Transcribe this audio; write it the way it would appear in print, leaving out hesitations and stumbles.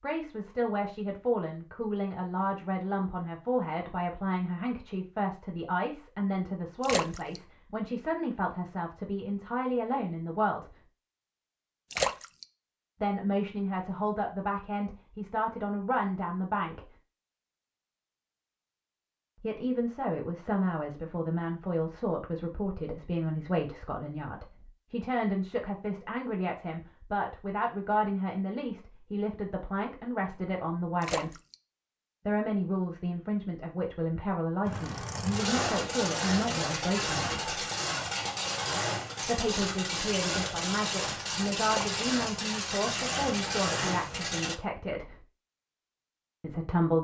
Grace was still where she had fallen, cooling a large red lump on her forehead by applying her handkerchief first to the ice and then to the swollen place, when she suddenly felt herself to be entirely alone in the world. Then, motioning her to hold up the back end, he started on a run down the bank. Yet even so it was some hours before the man Foyle sought was reported as being on his way to Scotland Yard. She turned and shook her fist angrily at him, but, without regarding her in the least, he lifted the plank and rested it on the wagon. There are many rules the infringement of which will imperil a licence, and he was not quite sure that he might well have broken them. The papers disappeared as if by magic, and the guard was remounting his horse before he saw that the act had been detected. It had tumbled